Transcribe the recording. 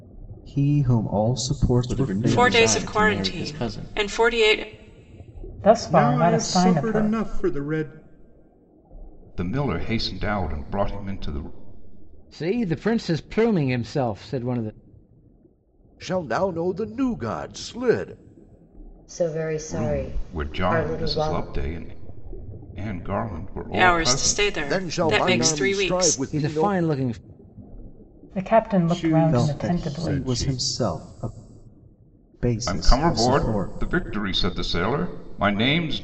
He whom all supports were 4 days of quarantine and 48. Thus far, not a sign of her. Enough for the red. The miller hastened out and brought him into the room. See, the prince is pluming himself, said one of the... Shall now know the new god, Slid. So very sorry. Where John, Mrs. Loveday, and Anne Garland were all hours present. To stay there. Then shall that makes 3 weeks. He's a fine-looking... The captain looked round attentively. It was himself a basis. I'm come aboard the Victory, said the sailor. My name's